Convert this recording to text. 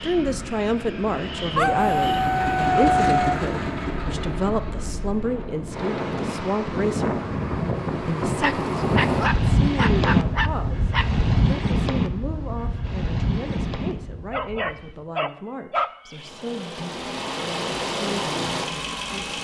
During this triumphant march over the island, an incident occurred which developed the slumbering instinct of the swamp racer. In the seconds, seemingly without cause, Drexel seemed to move off at a tremendous pace at right angles with the line of march. They're so deep.